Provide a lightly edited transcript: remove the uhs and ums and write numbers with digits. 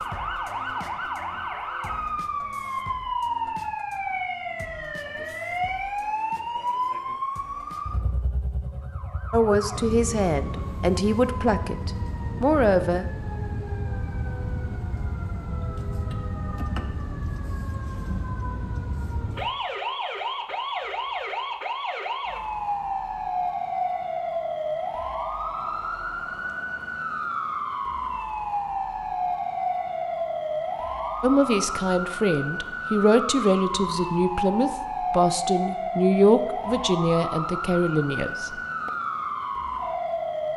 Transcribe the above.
Was to his hand, and he would pluck it. Moreover, home of his kind friend, he wrote to relatives at New Plymouth, Boston, New York, Virginia, and the Carolinas.